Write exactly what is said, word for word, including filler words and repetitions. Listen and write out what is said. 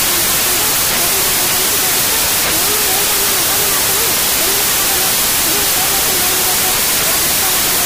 (no speech)